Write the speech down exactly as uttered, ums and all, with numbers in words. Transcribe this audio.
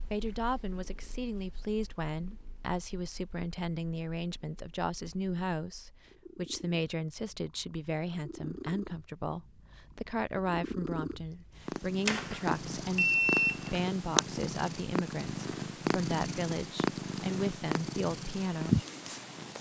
Major Dobbin was exceedingly pleased when, as he was superintending the arrangements of Joss's new house, which the Major insisted should be very handsome and comfortable, the cart arrived from Brompton, bringing the trucks and bandboxes of the emigrants from that village, and with them the old piano.